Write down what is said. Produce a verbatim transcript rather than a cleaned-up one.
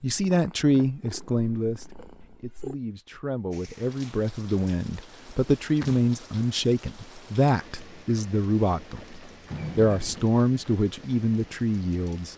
"You see that tree?" exclaimed Liszt. "Its leaves tremble with every breath of the wind, but the tree remains unshaken. That is the rubato. There are storms to which even the tree yields.